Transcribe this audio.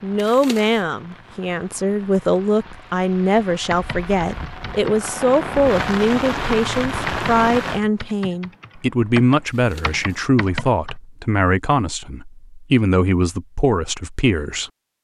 "No, ma'am," he answered, with a look I never shall forget. It was so full of mingled patience, pride, and pain. It would be much better, as she truly thought, to marry Coniston, even though he was the poorest of peers.